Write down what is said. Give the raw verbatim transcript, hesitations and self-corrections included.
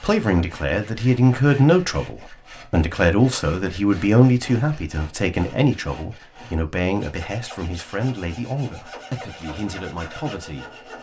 Clavering declared that he had incurred no trouble, and declared also that he would be only too happy to have taken any trouble in obeying a behest from his friend Lady Ongar. Ethically hinted at my poverty,